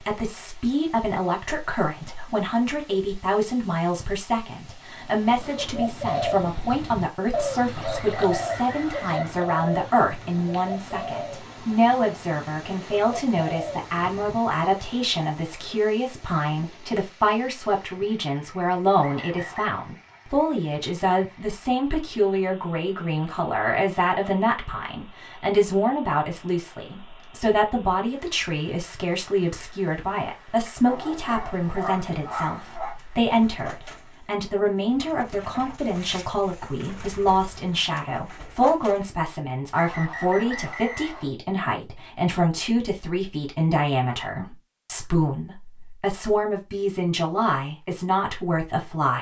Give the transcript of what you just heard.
At the speed of an electric current, 180,000 miles per second, a message to be sent from a point on the Earth's surface would go 7 times around the Earth in 1 second. No observer can fail to notice the admirable adaptation of this curious pine to the fire-swept regions where alone it is found. Foliage is of the same peculiar gray-green color as that of the nut pine, and is worn about as loosely, so that the body of the tree is scarcely obscured by it. A smoky taproom presented itself. They entered, and the remainder of their confidential colloquy was lost in shadow. Full-grown specimens are from 40 to 50 feet in height and from 2 to 3 feet in diameter. Spoon. A swarm of bees in July is not worth a fly.